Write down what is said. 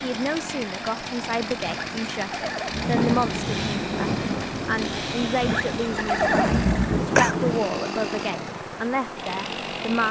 He had no sooner got inside the gates and shut it than the monster came back, and he raged at losing his life, scrapped the wall above the gate, and left there the